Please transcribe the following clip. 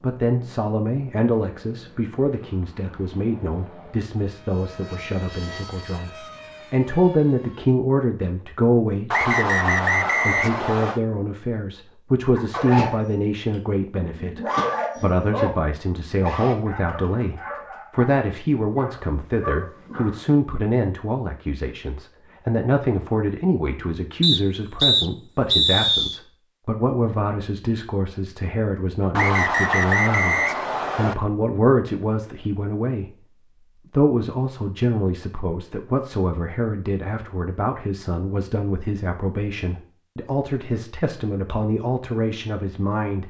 But then Salome and Alexis, before the King's death was made known, dismissed those that were shut up in Tickledrum, and told them that the King ordered them to go away to their own land, and take care of their own affairs, which was esteemed by the nation a great benefit. But others advised him to sail home without delay, for that if he were once come thither, he would soon put an end to all accusations, and that nothing afforded any weight to his accusers at present but his absence. But what were Varus's discourses to Herod was not known to the generality, and upon what words it was that he went away; though it was also generally supposed that whatsoever Herod did afterward about his son was done with his approbation. He altered his testament upon the alteration of his mind,